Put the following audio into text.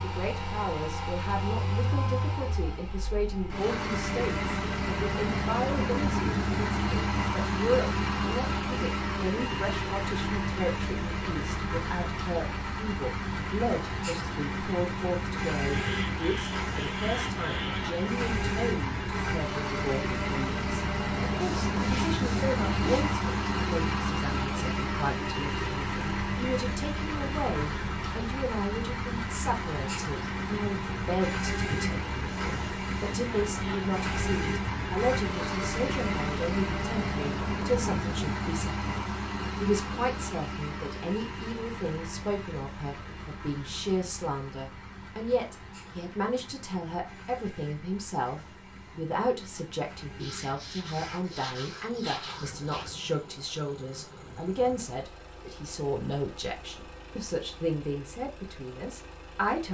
The great powers will have not little difficulty in persuading bawdy states with inviolability that Europe cannot predict any fresh partition of territory in the East without her upheaval, blood must have been poured forth today. Greece, for the first time, a genuine tone to her revolving kingdoms. Of course, the position is very much altered, Lady Susanna had said in private to Lady Ruthven. You would have taken her away, and you and I would have been separated. I begged to be taken with you, but to this he would not accede, alleging that his sojourn there would only be temporary till something should be settled. He was quite certain that any evil things spoken of her had been sheer slander, and yet he had managed to tell her everything of himself without subjecting himself to her undying anger. Mr. Knox shrugged his shoulders and again said that he saw no objection of such a thing being said between us. I told